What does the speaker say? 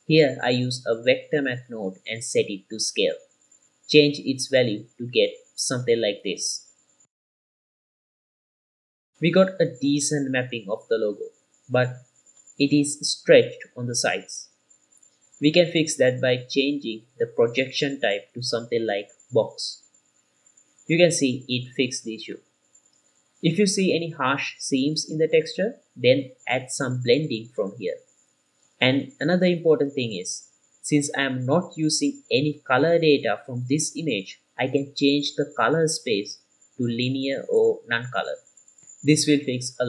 Here I use a vector math node and set it to scale. Change its value to get something like this. We got a decent mapping of the logo, but it is stretched on the sides. We can fix that by changing the projection type to something like box. You can see it fixed the issue. If you see any harsh seams in the texture, then add some blending from here. And another important thing is, since I am not using any color data from this image, I can change the color space to linear or non-color. This will fix a